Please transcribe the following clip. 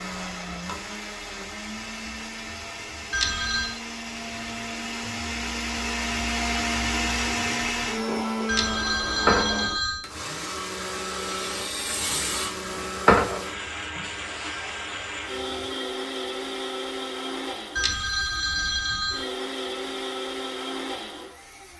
(no speech)